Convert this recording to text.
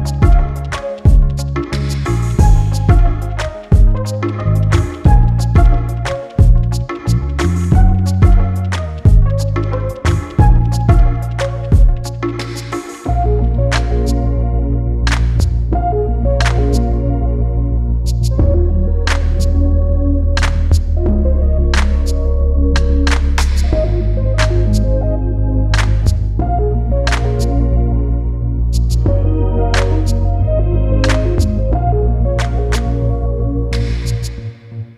(no speech)